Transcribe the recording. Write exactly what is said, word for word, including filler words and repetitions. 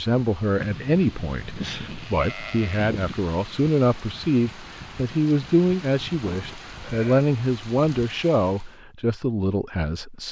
resemble her at any point, but he had, after all, soon enough perceived that he was doing as she wished by letting his wonder show just a little as